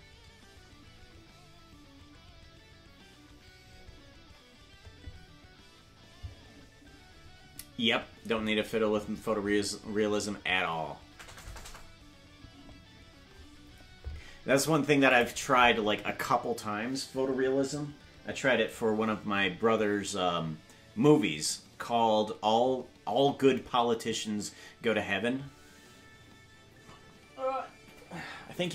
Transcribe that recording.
Yep, don't need to fiddle with photorealism at all. That's one thing that I've tried like a couple times, photorealism. I tried it for one of my brother's movies called All Good Politicians Go to Heaven.